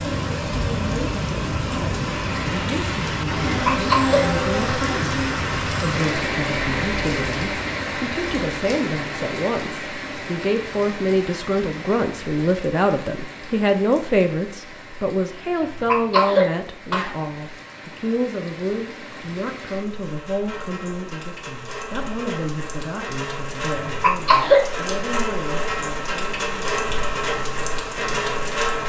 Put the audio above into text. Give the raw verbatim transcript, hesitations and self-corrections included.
The wolf started grunting again. He pictured a sandbox at once. He gave forth many disgruntled grunts when lifted out of them. He had no favorites, but was hail fellow well met with all. The fools of the woods do not come till the whole company is asleep. Not one of them had forgotten what the bear had told them, and every morning